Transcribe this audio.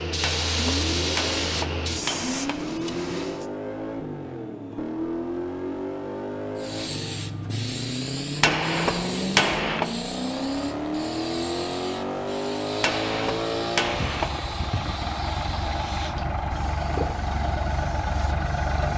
(no speech)